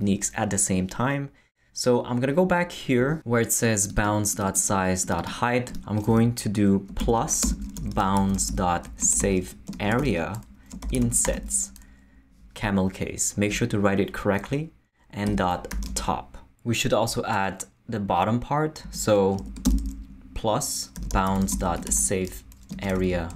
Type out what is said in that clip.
techniques at the same time. So I'm gonna go back here where it says bounds.size.height. I'm going to do plus bounds.saveArea insets, camel case. Make sure to write it correctly, and .top. We should also add the bottom part. So plus bounds.saveArea